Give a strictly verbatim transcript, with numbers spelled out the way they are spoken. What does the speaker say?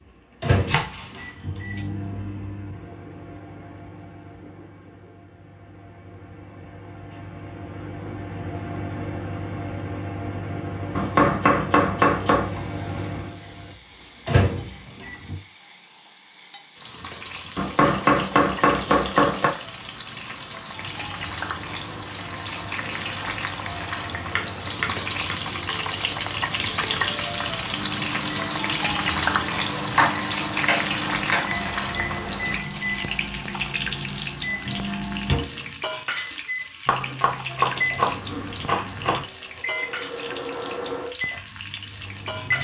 (no speech)